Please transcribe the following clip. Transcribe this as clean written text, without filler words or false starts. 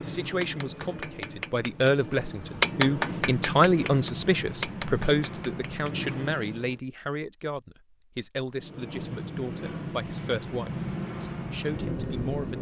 The situation was complicated by the Earl of Blessington, who, entirely unsuspicious, proposed that the Count should marry Lady Harriet Gardiner, his eldest legitimate daughter by his first wife. This showed him to be more of a